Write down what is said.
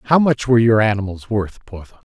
How much were your animals worth, Portha?